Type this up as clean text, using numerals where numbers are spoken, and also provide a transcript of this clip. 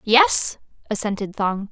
Yes, assented Thong.